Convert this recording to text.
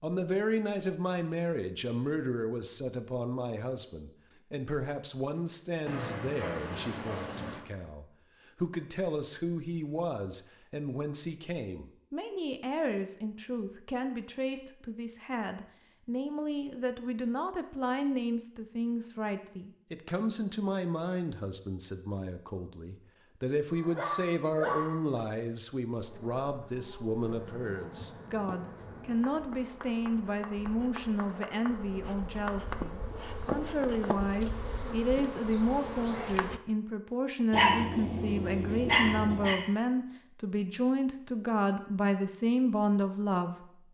On the very night of my marriage a murderer was set upon my husband, and perhaps one stands there," and she pointed to Cal, "who could tell us who he was and whence he came." Many errors, in truth, can be traced to this head, namely, that we do not apply names to things rightly. "It comes into my mind, husband," said Maya coldly, "that if we would save our own lives we must rob this woman of hers." God cannot be stained by the emotion of envy or jealousy. Contrariwise, it is the more fostered in proportion as we conceive a greater number of men to be joined to God by the same bond of love.